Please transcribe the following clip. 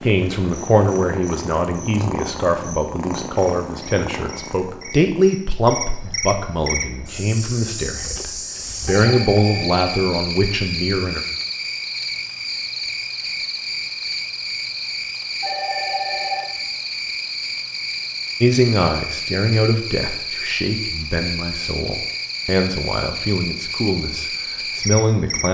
Haynes, from the corner where he was nodding easily a scarf about the loose collar of his tennis shirt, spoke. Stately, plump Buck Mulligan came from the stairhead, bearing a bowl of lather on which a mirror and amazing eyes staring out of death to shake and bend my soul. Hands a while, feeling its coolness, smelling the